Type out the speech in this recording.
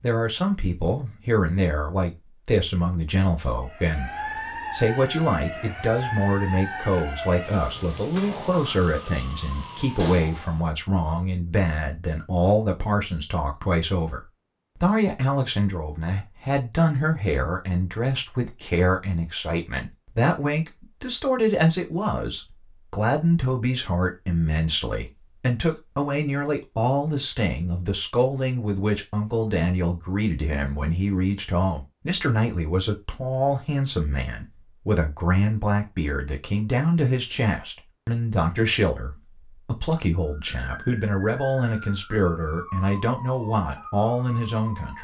There are some people, here and there, like this among the gentlefolk, and say what you like, it does more to make coves like us look a little closer at things and keep away from what's wrong and bad than all the parson's talk twice over. Darya Alexandrovna had done her hair and dressed with care and excitement. That wink, distorted as it was, gladdened Toby's heart immensely, and took away nearly all the sting of the scolding with which Uncle Daniel greeted him when he reached home. Mr. Knightley was a tall, handsome man, with a grand black beard that came down to his chest, and Dr. Schiller, a plucky old chap who'd been a rebel and a conspirator and I don't know what, all in his own country.